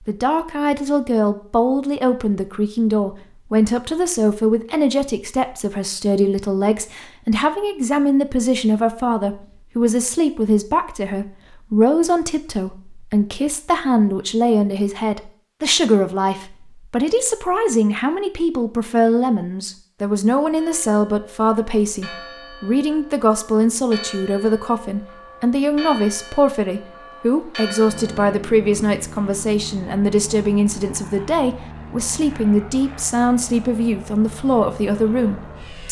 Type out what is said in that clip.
The dark-eyed little girl boldly opened the creaking door, went up to the sofa with energetic steps of her sturdy little legs, and having examined the position of her father, who was asleep with his back to her, rose on tiptoe and kissed the hand which lay under his head. The sugar of life! But it is surprising how many people prefer lemons. There was no one in the cell but Father Pacey, reading the Gospel in solitude over the coffin, and the young novice Porphyry, who, exhausted by the previous night's conversation and the disturbing incidents of the day, was sleeping the deep, sound sleep of youth on the floor of the other room.